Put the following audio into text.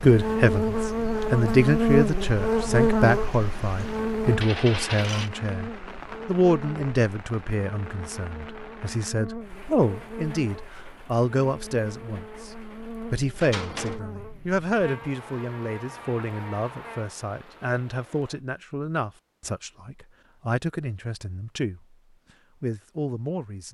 Good heavens! And the dignitary of the church sank back horrified into a horsehair armchair. The warden endeavoured to appear unconcerned, as he said, "Oh, indeed, I'll go upstairs at once." But he failed signally. "You have heard of beautiful young ladies falling in love at first sight, and have thought it natural enough, such like. I took an interest in them too, with all the more reason